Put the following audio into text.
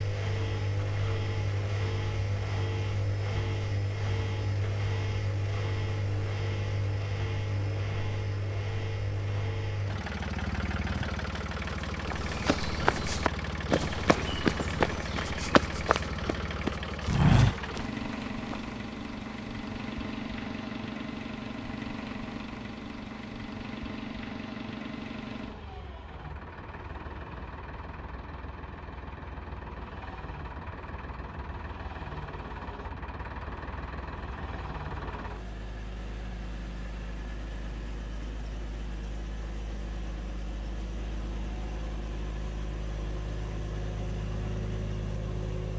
(no speech)